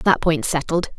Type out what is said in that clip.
That point settled.